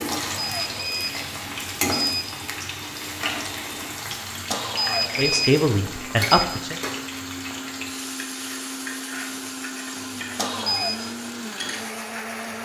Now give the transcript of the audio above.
Wait stably and up the chain.